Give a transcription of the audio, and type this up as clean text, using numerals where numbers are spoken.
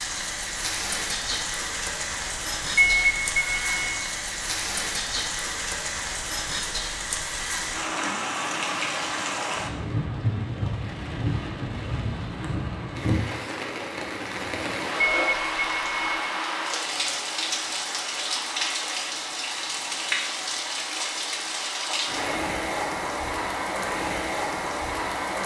(no speech)